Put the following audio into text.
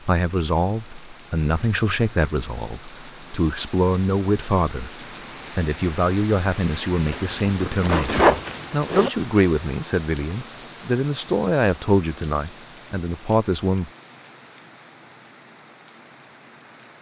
I have resolved, and nothing shall shake that resolve, to explore no whit farther. And if you value your happiness, you will make the same determination. Now, don't you agree with me, said Lillian, that in the story I have told you tonight, and in the part this one